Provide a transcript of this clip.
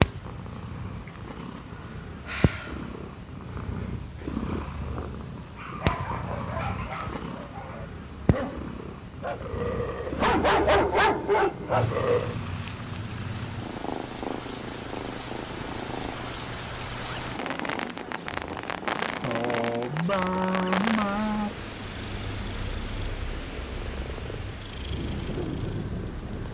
Obamas.